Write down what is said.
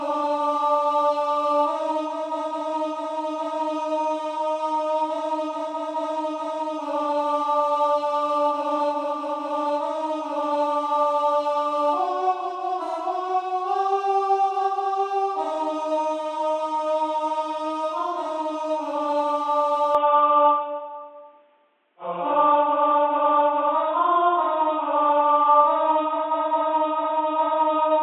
(no speech)